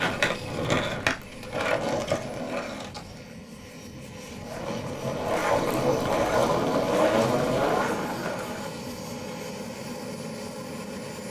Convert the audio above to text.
(no speech)